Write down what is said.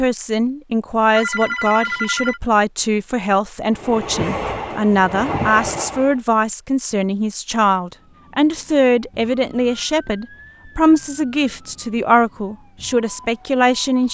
person inquires what god he should apply to for health and fortune. Another asks for advice concerning his child. And a third, evidently a shepherd, promises a gift to the oracle should a speculation ensue.